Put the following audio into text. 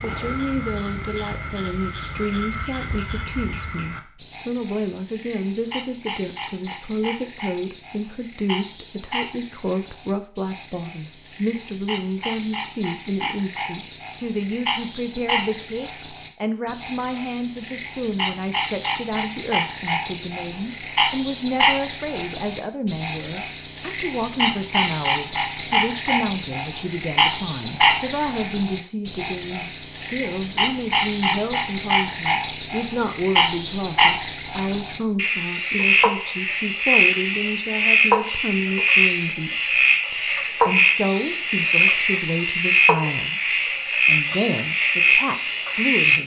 The journey, though delightful in the extreme, slightly fatigues me. Colonel Blaylock again visited the depths of his prolific code and produced a tightly corked, rough black bottle. Mr. Blue was on his feet in an instant. To the youth who prepared the cake and wrapped my hand with the spoon when I stretched it out of the earth, answered the maiden, and was never afraid, as other men were. After walking for some hours, he reached a mountain which he began to climb. If I have been deceived again, still we may glean health and content, if not worldly profit. Our trunks are irreproachable quality, and we shall have no permanent arrangements. And so he worked his way to the fire, and there the cat flew in his